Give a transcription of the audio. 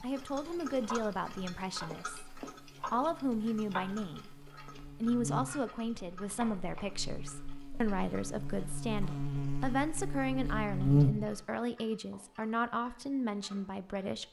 I have told him a good deal about the Impressionists, all of whom he knew by name, and he was also acquainted with some of their pictures and writers of good standing. Events occurring in Ireland in those early ages are not often mentioned by British